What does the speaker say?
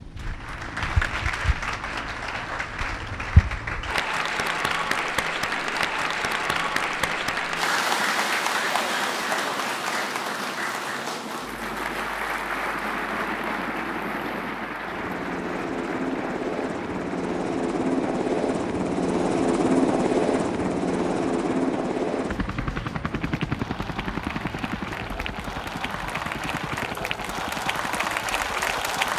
(no speech)